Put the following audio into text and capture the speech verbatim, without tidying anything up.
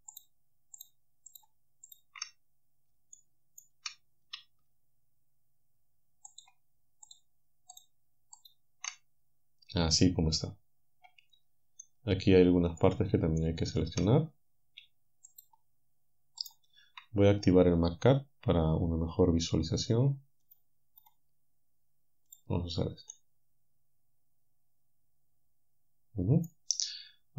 Así como está. Aquí hay algunas partes que también hay que seleccionar. Voy a activar el MagCAD para una mejor visualización. Vamos a usar este. Uh-huh.